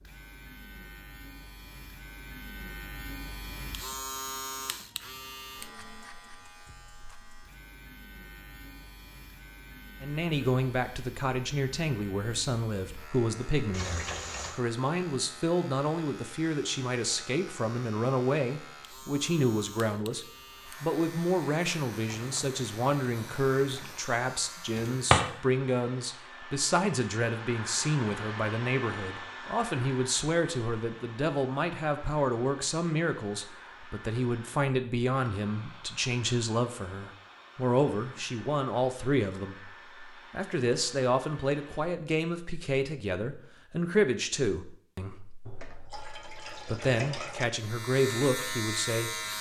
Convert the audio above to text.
And Nanny going back to the cottage near Tangley where her son lived, who was the pygmy man. For his mind was filled not only with the fear that she might escape from him and run away, which he knew was groundless, but with more rational visions such as wandering curs, traps, gins, spring guns, besides a dread of being seen with her by the neighborhood. Often he would swear to her that the devil might have power to work some miracles, but that he would find it beyond him to change his love for her. Moreover, she won all 3 of them. After this, they often played a quiet game of piquet together, and cribbage too. But then, catching her grave look, he would say,